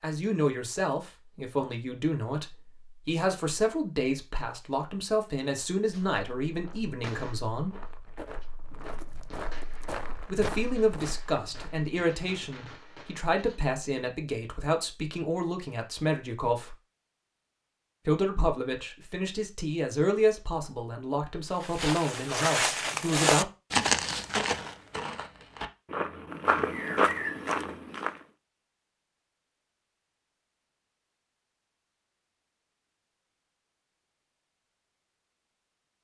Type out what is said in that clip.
As you know yourself, if only you do know it, he has for several days past locked himself in as soon as night or even evening comes on. With a feeling of disgust and irritation, he tried to pass in at the gate without speaking or looking at Smerdyakov. Fyodor Pavlovich finished his tea as early as possible and locked himself up alone in the house. He was about...